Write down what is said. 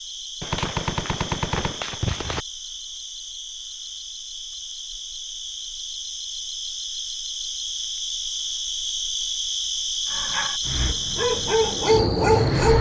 (no speech)